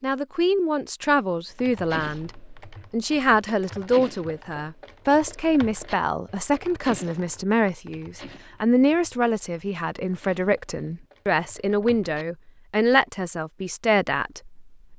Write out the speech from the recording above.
Now the Queen once travelled through the land, and she had her little daughter with her. First came Miss Bell, a second cousin of Mr. Merrithew's, and the nearest relative he had in Fredericton, dress in a window, and let herself be stared at.